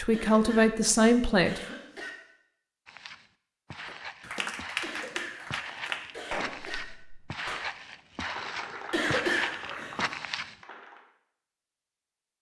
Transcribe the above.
we cultivate the same plant.